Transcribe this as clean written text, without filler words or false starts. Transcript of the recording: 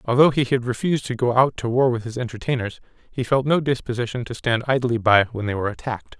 Although he had refused to go out to war with his entertainers, he felt no disposition to stand idly by when they were attacked.